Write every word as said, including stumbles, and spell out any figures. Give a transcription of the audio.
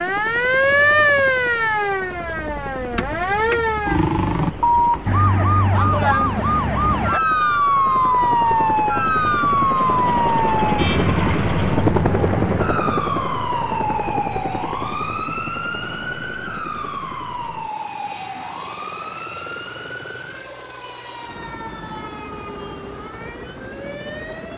(no speech)